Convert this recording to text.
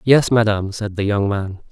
"Yes, madam," said the young man.